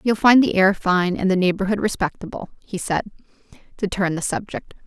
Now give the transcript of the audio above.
"You'll find the air fine and the neighborhood respectable," he said, to turn the subject.